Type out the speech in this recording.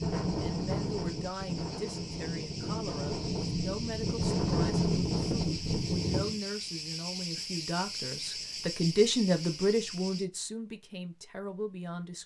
and men who were dying of dysentery and cholera, with no medical supplies and food, with no nurses and only a few doctors. The conditions of the British wounded soon became terrible beyond description.